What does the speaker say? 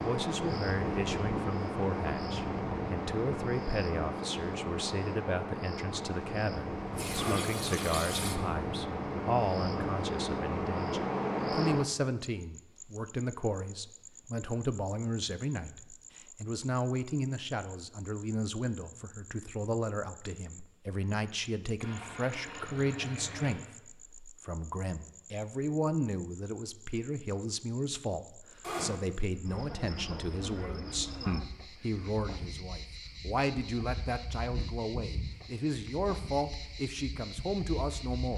Voices were heard issuing from the forehatch, and 2 or 3 petty officers were seated about the entrance to the cabin, smoking cigars and pipes, all unconscious of any danger. When he was 17, worked in the quarries, went home to Bollingers every night, and was now waiting in the shadows under Lena's window for her to throw the letter out to him. Every night she had taken fresh courage and strength from Grim. Everyone knew that it was Peter Hildesmuller's fault, so they paid no attention to his words. He roared at his wife. Why did you let that child go away? It is your fault if she comes home to us no more.